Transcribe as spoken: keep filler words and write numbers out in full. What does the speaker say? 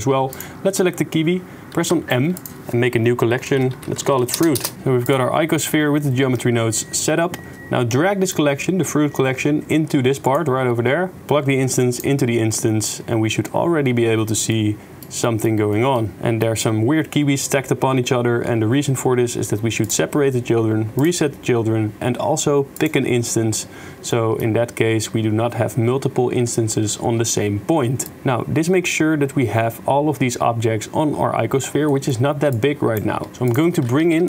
as well. Let's select the kiwi, press on M and make a new collection. Let's call it fruit. So we've got our icosphere with the geometry nodes set up. Now drag this collection, the fruit collection, into this part right over there. Plug the instance into the instance and we should already be able to see something going on. And there are some weird kiwis stacked upon each other, and the reason for this is that we should separate the children, reset the children, and also pick an instance. So in that case we do not have multiple instances on the same point. Now this makes sure that we have all of these objects on our icosphere, which is not that big right now. So I'm going to bring in